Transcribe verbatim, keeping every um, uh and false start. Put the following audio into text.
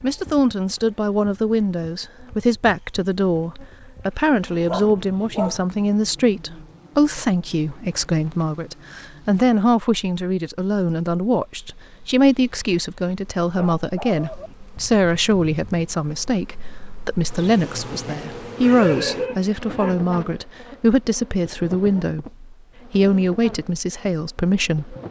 Mister Thornton stood by one of the windows, with his back to the door, apparently absorbed in watching something in the street. "Oh, thank you!" exclaimed Margaret; and then, half wishing to read it alone and unwatched, she made the excuse of going to tell her mother again. Sarah surely had made some mistake, that Mister Lennox was there. He rose, as if to follow Margaret, who had disappeared through the window. He only awaited Missus Hale's permission.